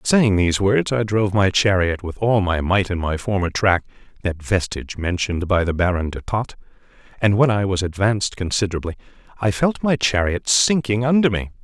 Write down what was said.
Saying these words, I drove my chariot with all my might in my former track, that vestige mentioned by the Baron de Tott, and when I was advanced considerably, I felt my chariot sinking under me.